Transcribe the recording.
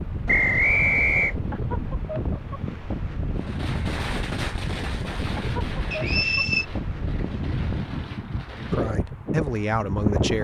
Cried, heavily out among the chairs.